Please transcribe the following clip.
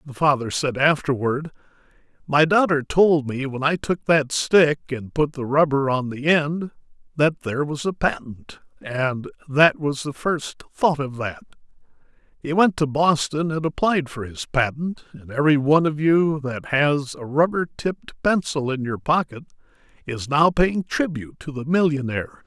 The father said afterward, "My daughter told me when I took that stick and put the rubber on the end that there was a patent, and that was the first thought of that." He went to Boston and applied for his patent, and every one of you that has a rubber-tipped pencil in your pocket is now paying tribute to the millionaire